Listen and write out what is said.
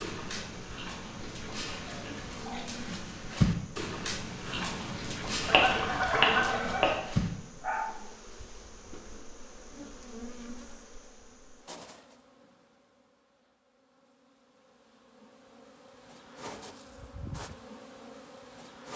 (no speech)